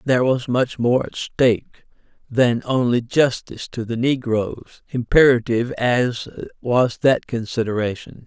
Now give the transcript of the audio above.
There was much more at stake than only justice to the Negroes, imperative as was that consideration.